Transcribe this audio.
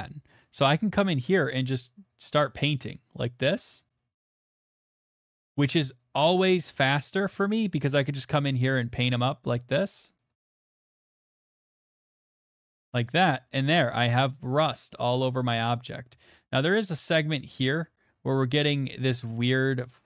So I can come in here and just start painting like this, which is always faster for me because I could just come in here and paint them up like this. Like that. And there I have rust all over my object. Now there is a segment here where we're getting this weird